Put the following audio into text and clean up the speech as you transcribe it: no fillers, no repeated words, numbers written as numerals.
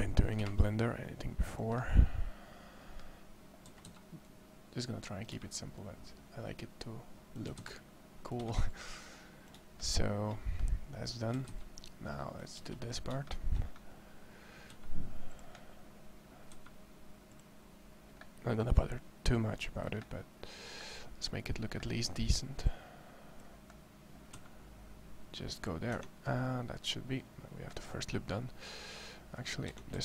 been doing in Blender, anything before. Just gonna try and keep it simple, but I like it to look cool. So that's done. Now let's do this part. Not gonna bother too much about it, but let's make it look at least decent. Just go there, and that should be. We have the first loop done. Actually, this